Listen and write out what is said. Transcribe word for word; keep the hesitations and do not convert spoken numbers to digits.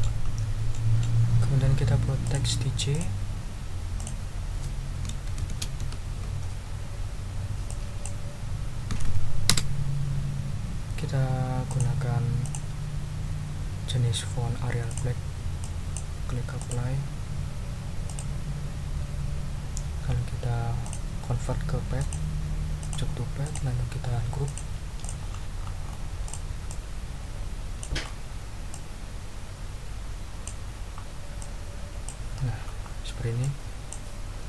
kemudian kita buat teks D J, kita gunakan jenis font Arial Black, klik apply, lalu kita convert ke pad, cek to pad, lalu kita group, nah seperti ini.